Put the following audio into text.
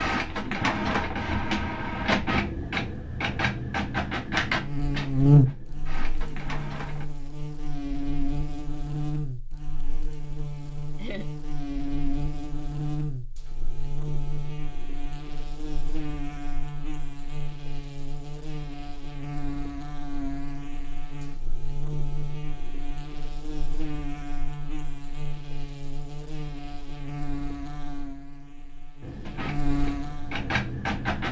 (no speech)